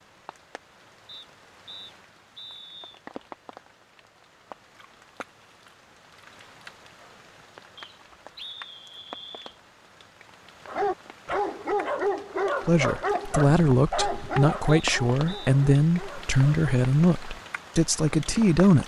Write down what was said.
Pleasure. The latter looked, not quite sure, and then turned her head and looked. It's like a tea, don't it?